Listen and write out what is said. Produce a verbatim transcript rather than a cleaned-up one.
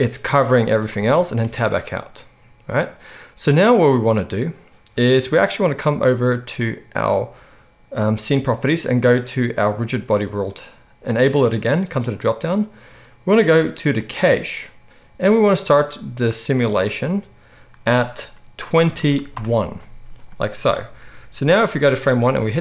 it's covering everything else, and then tab back out. All right. So now what we want to do is we actually want to come over to our um, scene properties and go to our rigid body world. Enable it again, come to the drop down. We want to go to the cache, and we want to start the simulation at twenty-one, like so. So now if we go to frame one and we hit